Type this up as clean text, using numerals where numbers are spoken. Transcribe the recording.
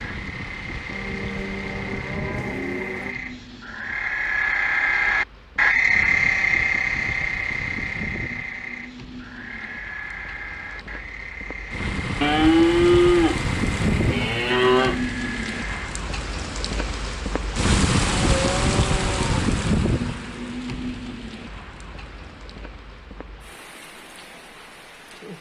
(no speech)